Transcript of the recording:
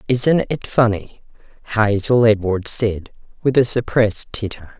Isn't it funny? Hazel Edwards said, with a suppressed titter.